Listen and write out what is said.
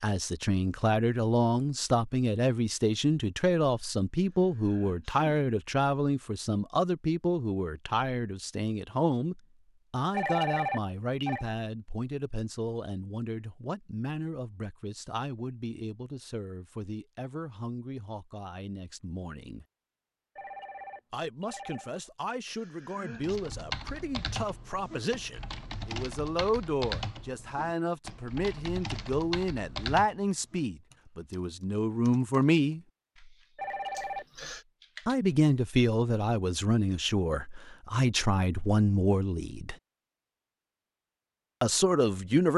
as the train clattered along, stopping at every station to trade off some people who were tired of traveling for some other people who were tired of staying at home, I got out my writing pad, pointed a pencil, and wondered what manner of breakfast I would be able to serve for the ever-hungry Hawkeye next morning. I must confess I should regard Bill as a pretty tough proposition. It was a low door, just high enough to permit him to go in at lightning speed, but there was no room for me. I began to feel that I was running ashore. I tried one more lead. A sort of universal